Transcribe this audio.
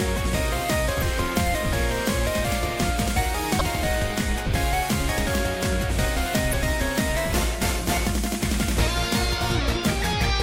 (no speech)